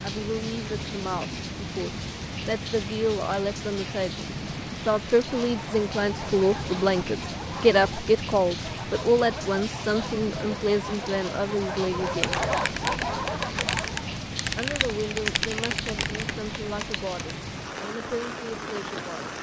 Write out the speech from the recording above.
and we will leave it to Mouse to put. That's the deal I left on the table. Thought Hercules is inclined to pull off the blanket, get up, get cold, but all at once something unpleasant ran over his leg again. Under the window there must have been something like a body, and apparently a pleasure body.